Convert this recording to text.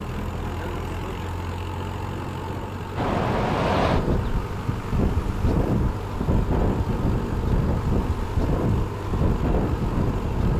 (no speech)